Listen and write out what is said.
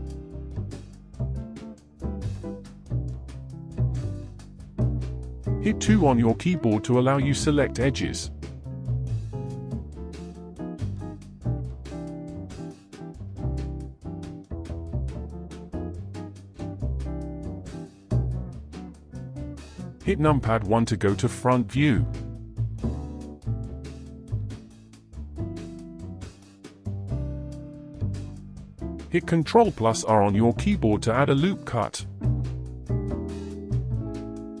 Hit 2 on your keyboard to allow you select edges. Hit numpad 1 to go to front view. Hit Ctrl+R on your keyboard to add a loop cut.